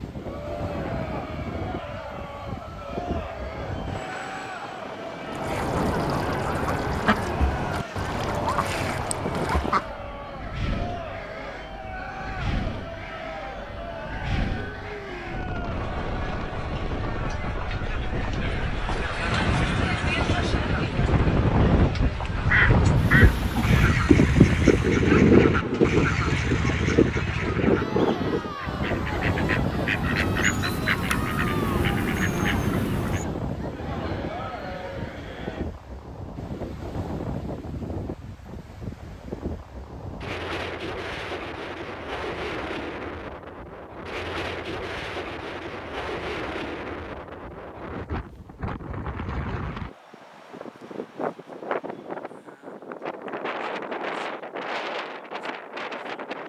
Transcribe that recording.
(no speech)